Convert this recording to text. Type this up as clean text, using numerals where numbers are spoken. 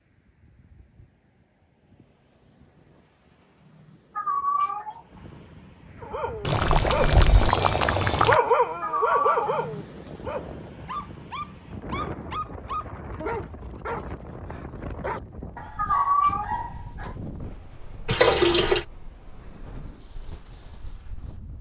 (no speech)